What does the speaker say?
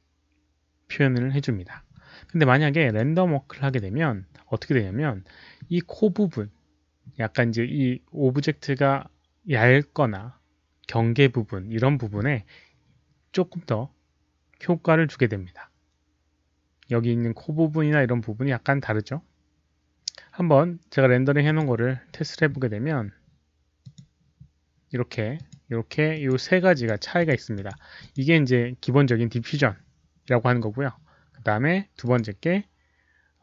표현을 해줍니다. 근데 만약에 랜덤 워크를 하게 되면 어떻게 되냐면 이 코 부분, 약간 이제 이 오브젝트가 얇거나 경계 부분, 이런 부분에 조금 더 효과를 주게 됩니다. 여기 있는 코 부분이나 이런 부분이 약간 다르죠? 한번 제가 렌더링 해놓은 거를 테스트를 해보게 되면 이렇게 이 세 가지가 차이가 있습니다. 이게 이제 기본적인 디퓨전이라고 하는 거고요. 그 다음에 두 번째 게